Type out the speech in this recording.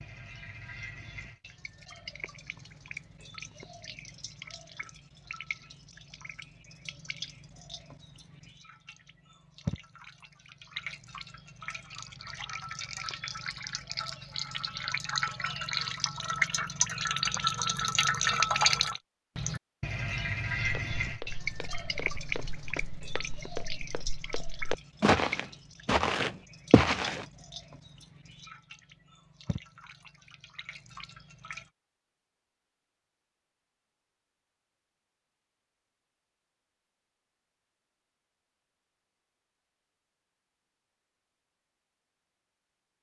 (no speech)